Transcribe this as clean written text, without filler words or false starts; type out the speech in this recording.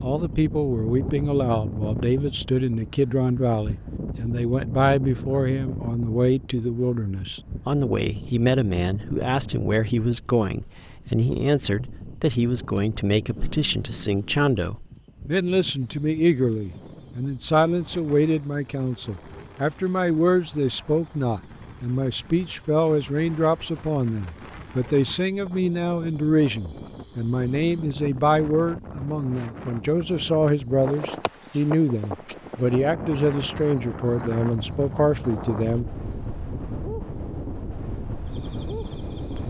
All the people were weeping aloud while David stood in the Kidron Valley, and they went by before him on the way to the wilderness. On the way he met a man who asked him where he was going, and he answered that he was going to make a petition to Singh Chando. "Then listen to me eagerly, and in silence awaited my counsel. After my words they spoke not, and my speech fell as raindrops upon them. But they sing of me now in derision, and my name is a byword among them. When Joseph saw his brothers, he knew them, but he acted as a stranger toward them and spoke harshly to them.